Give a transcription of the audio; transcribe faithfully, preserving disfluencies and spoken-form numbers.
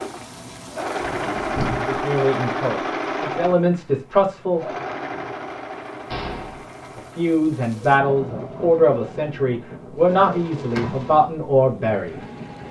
Elements distrustful, feuds and battles of a quarter of a century will not be easily forgotten or buried.